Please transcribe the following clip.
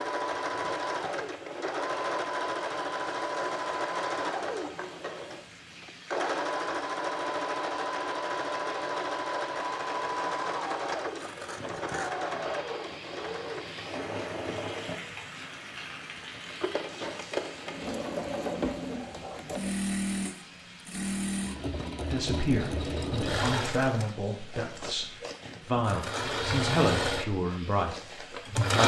Disappear into unfathomable depths. Vile seems hella pure and bright.